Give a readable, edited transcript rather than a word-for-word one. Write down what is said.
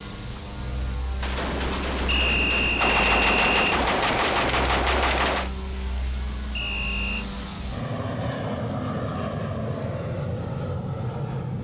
(no speech)